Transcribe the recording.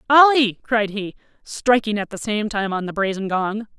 "Ollie!" cried he, striking at the same time on the brazen gong.